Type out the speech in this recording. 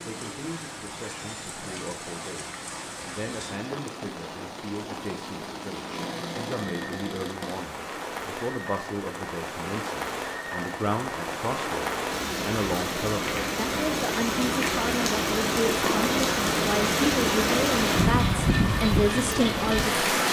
They continue the procession for 3 or 4 days, then abandon the figure in a field adjacent to the village. These are made in the early morning, before the bustle of the day commences, on the ground at crossroads and along thoroughfares. That was the unthinking father that would be consciousness while he was rebelling in bats and resisting all the